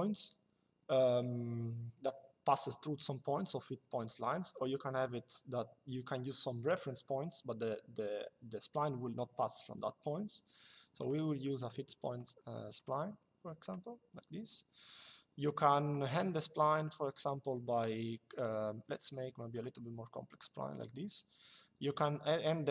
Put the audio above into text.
points that passes through some points, so it points lines, or you can have it that you can use some reference points, but the spline will not pass from that point. So we will use a fixed point spline, for example, like this. You can hand the spline, for example, by let's make maybe a little bit more complex spline like this. You can end